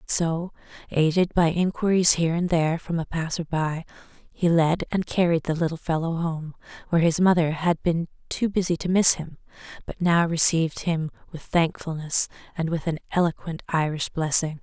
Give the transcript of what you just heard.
So, aided by inquiries here and there from a passer-by, he led and carried the little fellow home, where his mother had been too busy to miss him, but now received him with thankfulness and with an eloquent Irish blessing.